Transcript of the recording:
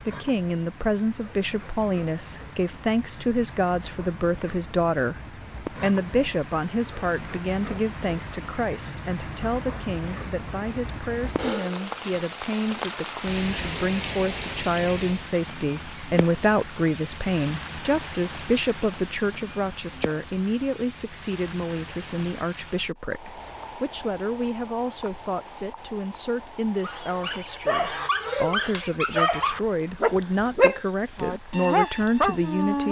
The king, in the presence of Bishop Paulinus, gave thanks to his gods for the birth of his daughter, and the bishop on his part began to give thanks to Christ, and to tell the king that by his prayers to him he had obtained that the queen should bring forth the child in safety, and without grievous pain. Justus, bishop of the Church of Rochester, immediately succeeded Mellitus in the archbishopric, which letter we have also thought fit to insert in this our history. Authors of it were destroyed, would not be corrected, nor return to the unity